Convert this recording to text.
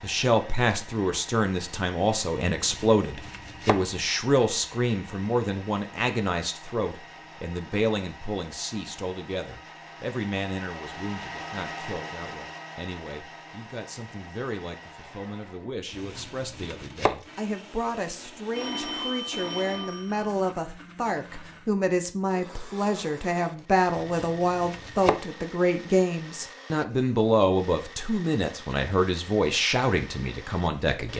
The shell passed through her stern this time also and exploded. There was a shrill scream from more than one agonized throat, and the bailing and pulling ceased altogether. Every man in her was wounded, if not killed outright. Anyway, you've got something very like the fulfillment of the wish you expressed the other day. I have brought a strange creature wearing the metal of a Thark, whom it is my pleasure to have battle with a wild thoat at the great games. Not been below above 2 minutes when I heard his voice shouting to me to come on deck again.